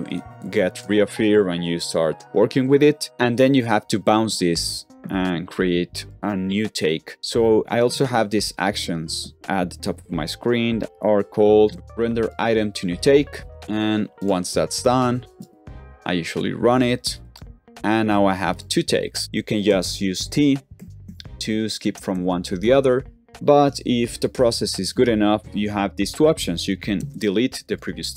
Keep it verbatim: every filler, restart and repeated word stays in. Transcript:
get reappear when you start working with it. And then you have to bounce this and create a new take. So I also have these actions at the top of my screen that are called render item to new take. And once that's done, I usually run it. And now I have two takes. You can just use T to skip from one to the other. But if the process is good enough, you have these two options. You can delete the previous